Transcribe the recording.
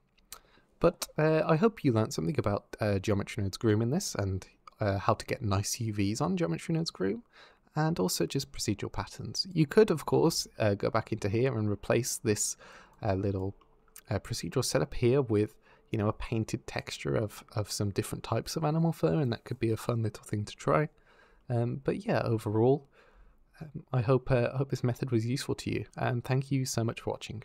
But I hope you learned something about Geometry Nodes Groom in this, and how to get nice UVs on Geometry Nodes Groom, and also just procedural patterns. You could, of course, go back into here and replace this little procedural setup here with, you know, a painted texture of some different types of animal fur, and that could be a fun little thing to try. But yeah, overall, I hope this method was useful to you, and thank you so much for watching.